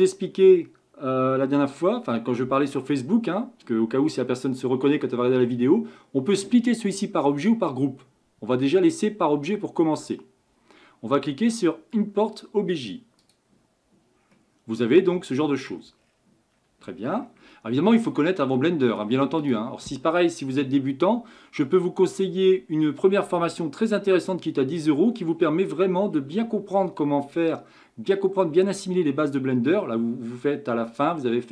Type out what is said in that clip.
J'ai expliqué la dernière fois, quand je parlais sur Facebook, parce que, au cas où si la personne se reconnaît quand elle va regarder la vidéo, on peut splitter celui-ci par objet ou par groupe. On va déjà laisser par objet pour commencer. On va cliquer sur Import OBJ. Vous avez donc ce genre de choses. Très bien. Alors, évidemment, il faut connaître avant Blender, bien entendu. Alors, si pareil, si vous êtes débutant, je peux vous conseiller une première formation très intéressante qui est à 10 €, qui vous permet vraiment de bien comprendre comment faire, bien comprendre, bien assimiler les bases de Blender. Là, vous faites à la fin, vous avez fait